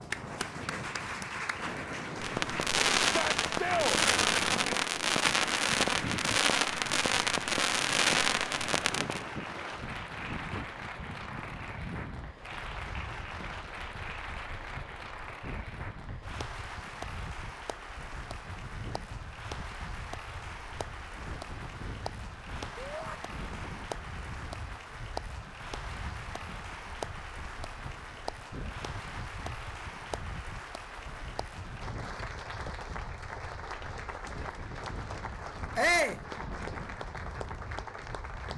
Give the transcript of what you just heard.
Hey!